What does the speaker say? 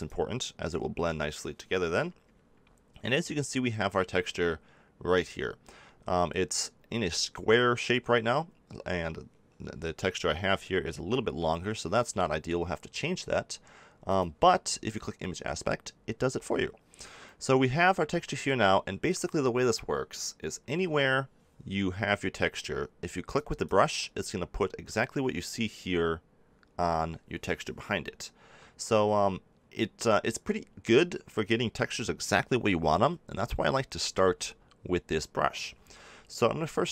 important as it will blend nicely together then. And as you can see, we have our texture right here. It's in a square shape right now, and the texture I have here is a little bit longer, so that's not ideal. We'll have to change that. But if you click Image Aspect, it does it for you. So we have our texture here now, and basically the way this works is anywhere you have your texture, if you click with the brush, it's going to put exactly what you see here on your texture behind it. So it's pretty good for getting textures exactly where you want them, and that's why I like to start with this brush. So I'm going to first